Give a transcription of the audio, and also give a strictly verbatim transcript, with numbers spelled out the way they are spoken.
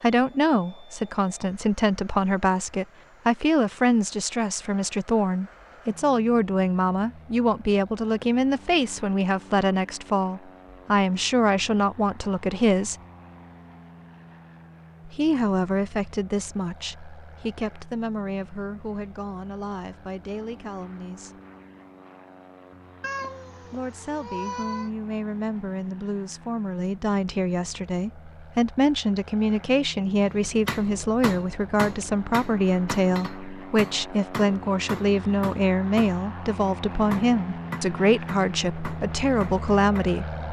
"I don't know," said Constance, intent upon her basket. "I feel a friend's distress for Mister Thorne." "It's all your doing, Mamma. You won't be able to look him in the face when we have Fleda next fall. I am sure I shall not want to look at his." He, however, effected this much. He kept the memory of her who had gone alive by daily calumnies. Lord Selby, whom you may remember in the Blues formerly, dined here yesterday, and mentioned a communication he had received from his lawyer with regard to some property entail, which, if Glencore should leave no heir male, devolved upon him. It's a great hardship, a terrible calamity,